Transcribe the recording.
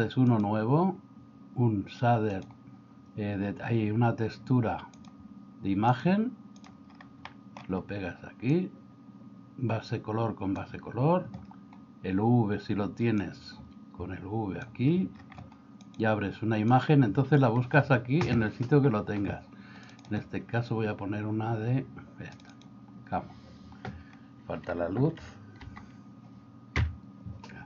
Es uno nuevo, un shader, hay una textura de imagen, lo pegas aquí, base color con base color, el UV si lo tienes con el UV aquí, y abres una imagen, entonces la buscas aquí en el sitio que lo tengas. En este caso voy a poner una de esta, cama. Falta la luz.